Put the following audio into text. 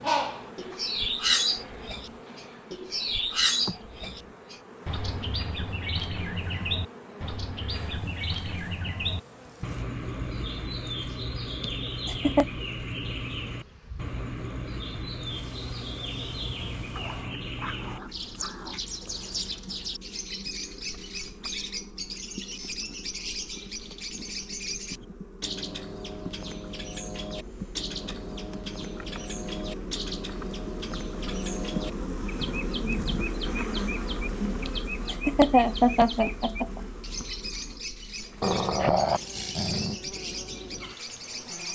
(no speech)